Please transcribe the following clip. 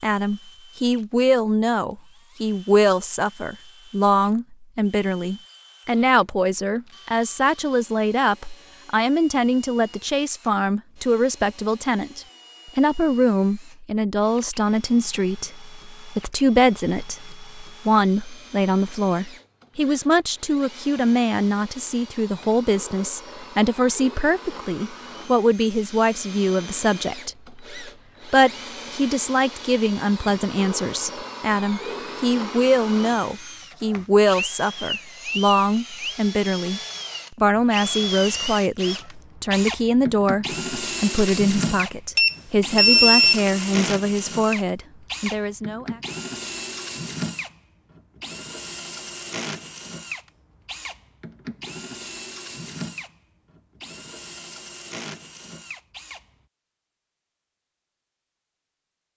Adam, he will know. He will suffer, long and bitterly. And now, Poyser, as Satchel is laid up, I am intending to let the Chase farm to a respectable tenant. An upper room in a dull Stoniton street, with 2 beds in it, one laid on the floor. He was much too acute a man not to see through the whole business, and to foresee perfectly what would be his wife's view of the subject. But he disliked giving unpleasant answers. Adam, he will know. He will suffer, long and bitterly. Bartle Massey rose quietly, turned the key in the door, and put it in his pocket. His heavy black hair hangs over his forehead, and there is no action.